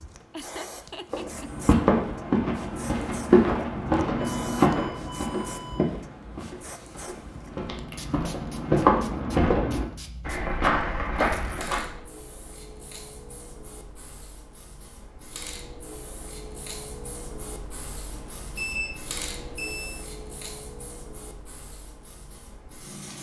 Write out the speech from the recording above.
(no speech)